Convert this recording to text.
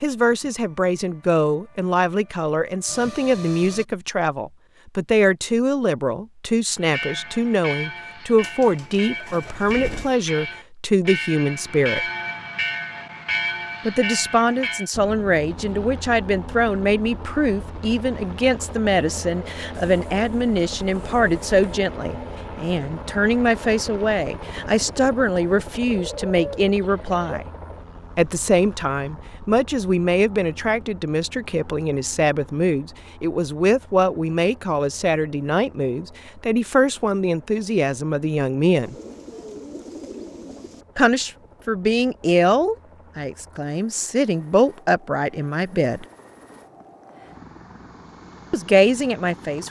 His verses have brazen go and lively color and something of the music of travel, but they are too illiberal, too snappish, too knowing to afford deep or permanent pleasure to the human spirit. But the despondence and sullen rage into which I had been thrown made me proof even against the medicine of an admonition imparted so gently, and, turning my face away, I stubbornly refused to make any reply. At the same time, much as we may have been attracted to Mr. Kipling in his Sabbath moods, it was with what we may call his Saturday night moods that he first won the enthusiasm of the young men. "Punished for being ill?" I exclaimed, sitting bolt upright in my bed. He was gazing at my face